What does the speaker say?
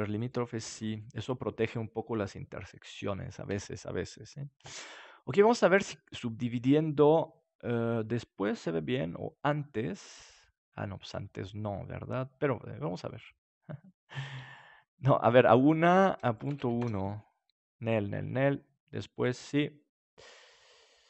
limítrofes sí, eso protege un poco las intersecciones a veces, ¿eh? Ok, vamos a ver si subdividiendo después se ve bien o antes. No, pues antes no, ¿verdad? Pero vamos a ver. No, a ver, a punto 1. Nel. Después sí.